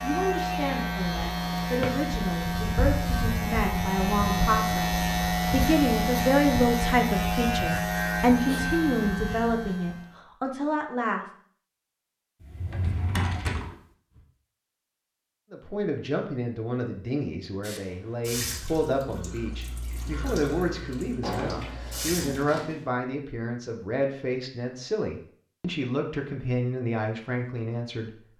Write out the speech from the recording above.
You understand, Flora, that originally the Earth became fed by a long process, beginning with a very low type of creature, and continually developing it, until at last... The point of jumping into one of the dinghies where they lay pulled up on the beach, before the words could leave his mouth, he was interrupted by the appearance of red-faced Ned Silly. She looked her companion in the eyes frankly and answered,